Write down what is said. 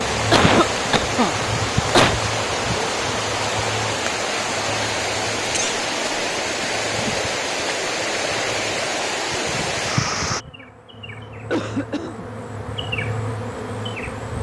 (no speech)